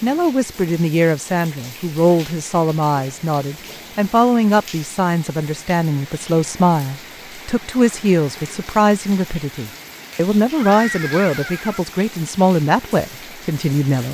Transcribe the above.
Nello whispered in the ear of Sandro, who rolled his solemn eyes, nodded, and following up these signs of understanding with a slow smile, took to his heels with surprising rapidity. "They will never rise in the world if he couples great and small in that way," continued Nello.